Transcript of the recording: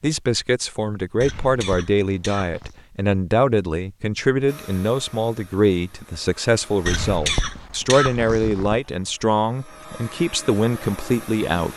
These biscuits formed a great part of our daily diet and undoubtedly contributed in no small degree to the successful result. Extraordinarily light and strong, and keeps the wind completely out.